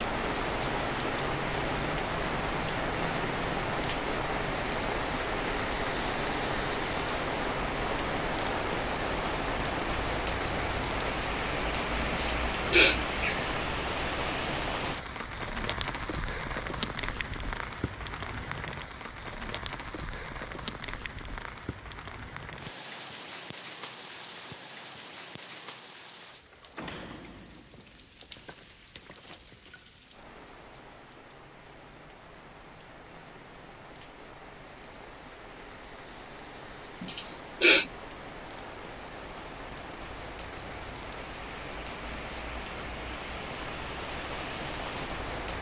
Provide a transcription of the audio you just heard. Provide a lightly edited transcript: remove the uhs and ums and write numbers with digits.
(no speech)